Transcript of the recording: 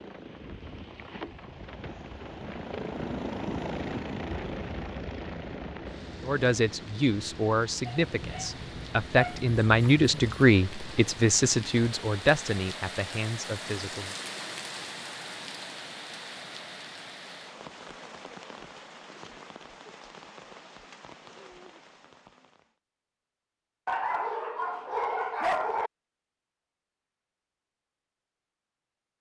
Nor does its use or significance affect in the minutest degree its vicissitudes or destiny at the hands of physical.